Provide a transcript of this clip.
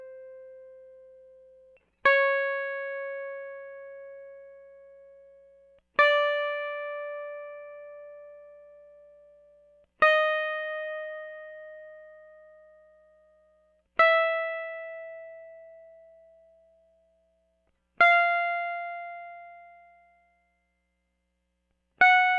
(no speech)